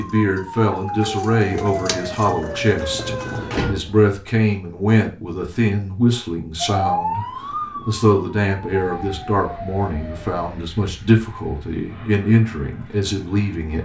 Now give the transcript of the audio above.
beard fell in disarray over his hollow chest. His breath came and went with a thin, whistling sound, as though the damp air of this dark morning found as much difficulty in entering as in leaving it.